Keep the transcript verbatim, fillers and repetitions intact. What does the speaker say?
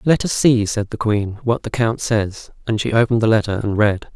"Let us see," said the queen, "what the count says," and she opened the letter and read,